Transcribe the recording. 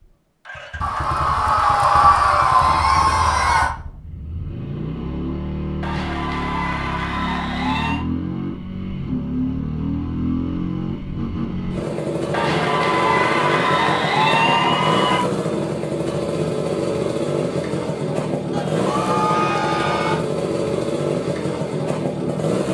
(no speech)